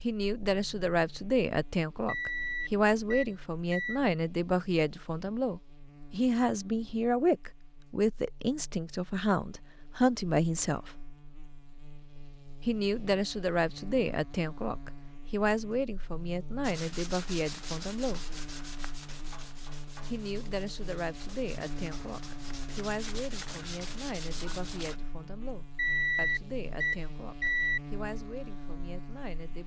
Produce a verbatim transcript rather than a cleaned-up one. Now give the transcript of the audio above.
He knew that I should arrive today at ten o'clock. He was waiting for me at nine at the Barrière de Fontainebleau. He has been here a week, with the instinct of a hound, hunting by himself. He knew that I should arrive today at ten o'clock. He was waiting for me at nine at the Barrière de Fontainebleau. He knew that I should arrive today at ten o'clock. He was waiting for me at nine at the Barrière de Fontainebleau. Arrive today at ten o'clock. He was waiting for me at nine at the